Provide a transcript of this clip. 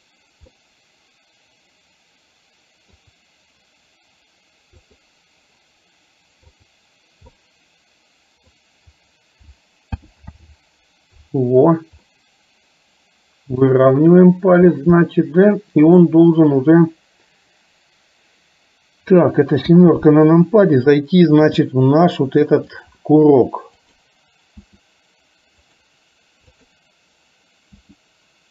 Во. Выравниваем палец, значит, да, и он должен уже... Так, это семерка на нампаде, зайти, значит, в наш вот этот курок.